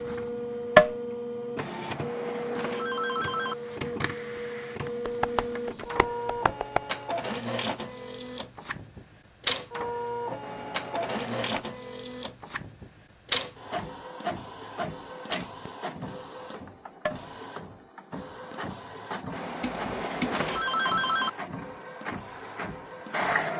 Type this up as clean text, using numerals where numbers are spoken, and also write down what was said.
(no speech)